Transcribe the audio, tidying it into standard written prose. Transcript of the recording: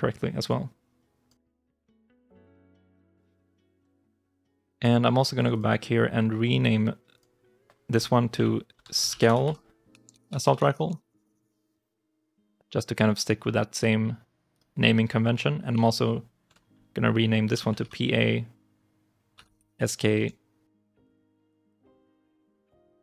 correctly as well. And I'm also going to go back here and rename this one to Skell Assault Rifle, just to kind of stick with that same naming convention. And I'm also going to rename this one to PA SK